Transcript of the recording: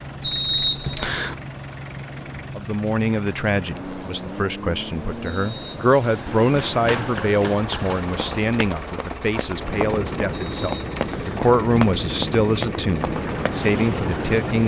of the morning of the tragedy, was the first question put to her. The girl had thrown aside her veil once more and was standing up with a face as pale as death itself. The courtroom was as still as a tomb, saving for the ticking